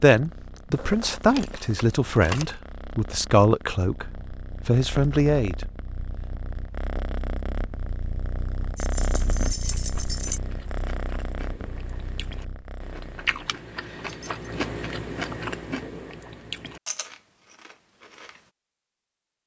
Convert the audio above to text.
Then the prince thanked his little friend with the scarlet cloak for his friendly aid.